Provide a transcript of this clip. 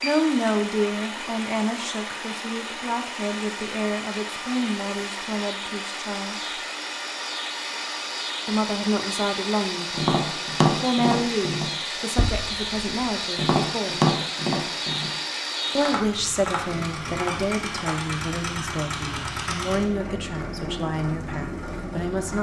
No, no, dear, and Anna shook her sweet black head with the air of explaining matters to an obtuse child. The mother had not resided long in the country. Poor Mary Louise, the subject of the present narrative, was born. I wish, said the fairy, that I dared to tell you what it is for you, and warn you of the traps which lie in your path, but I must not